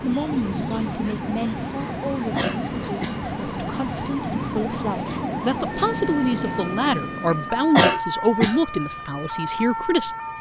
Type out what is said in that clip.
The man was one to make men far older than these two, most confident and full of life. That the possibilities of the latter are boundless is overlooked in the fallacies here criticized.